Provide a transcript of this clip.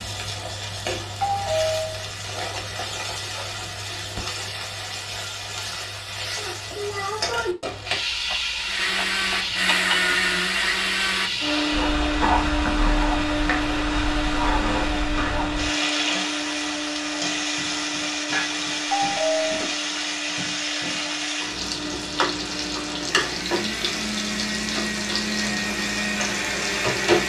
(no speech)